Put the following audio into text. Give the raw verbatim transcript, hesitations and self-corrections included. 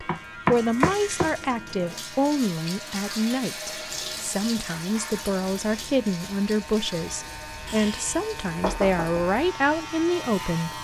for the mice are active only at night. Sometimes the burrows are hidden under bushes, and sometimes they are right out in the open.